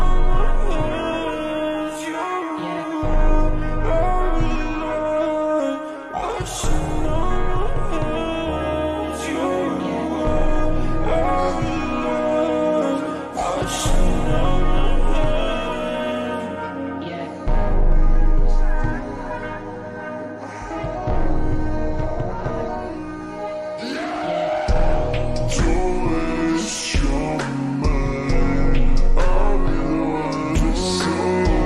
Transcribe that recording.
(no speech)